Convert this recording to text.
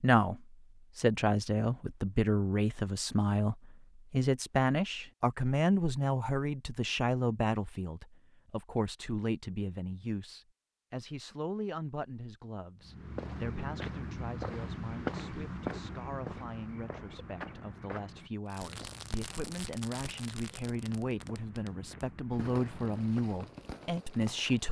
"No," said Trysdale, with the bitter wraith of a smile. "Is it Spanish?" Our command was now hurried to the Shiloh battlefield, of course too late to be of any use. As he slowly unbuttoned his gloves, there passed through Trysdale's mind a swift, scarifying retrospect of the last few hours. The equipment and rations we carried in weight would have been a respectable load for a mule. Miss, she